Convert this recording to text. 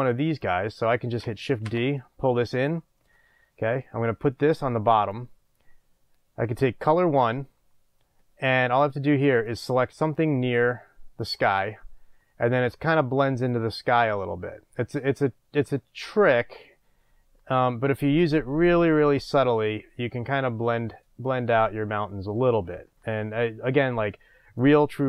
one of these guys, so I can just hit Shift D, pull this in. Okay, I'm going to put this on the bottom. I can take color 1, and all I have to do here is select something near the sky, and then it kind of blends into the sky a little bit. It's a trick, but if you use it really subtly, you can kind of blend out your mountains a little bit. And again, like real true